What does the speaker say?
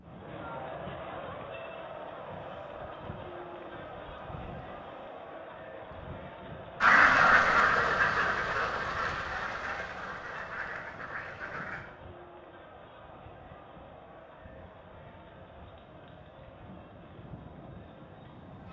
(no speech)